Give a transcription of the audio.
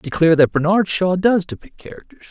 declare that Bernard Shaw does depict characters.